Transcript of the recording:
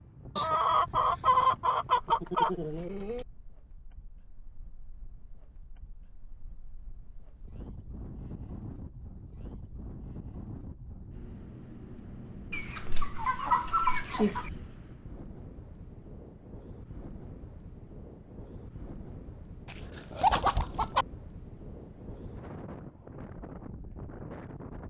Chief.